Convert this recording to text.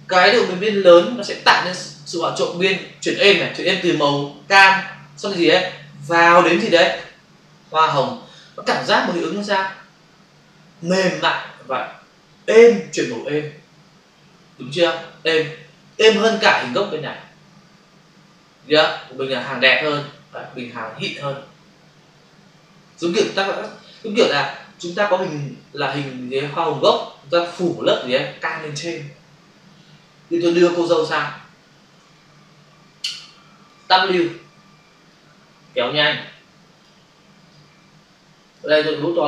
cái lượng biên lớn nó sẽ tạo nên sự hòa trộn biên, chuyển êm này, chuyển êm từ màu cam xong gì đấy vào đến gì đấy hoa hồng. Nó cảm giác một hiệu ứng nó sao mềm mại và êm, chuyển màu êm, đúng chưa? Êm hơn cả hình gốc bên này. Của mình là hàng đẹp hơn, mình hàng hịn hơn. Giống kiểu là chúng ta có hình là hình gì hoa hồng gốc, chúng ta phủ lớp gì đấy cam lên trên. Thì tôi đưa cô dâu sang W kéo nhanh. Ở đây tôi đố to